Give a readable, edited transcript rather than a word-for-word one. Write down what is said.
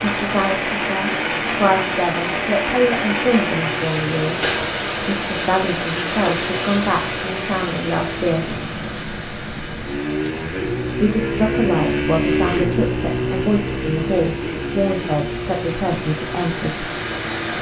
Quite Devon, let Taylor and Clinton join you. Mr. Savage himself had gone back to his family last year. He could struck a light while the sound of footsteps and voices in the hall warned her that several persons had entered.